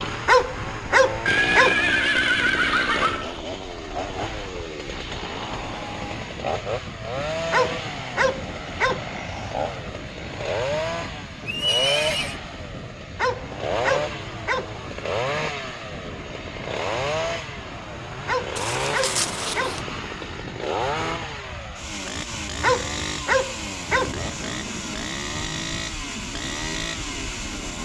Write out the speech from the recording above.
(no speech)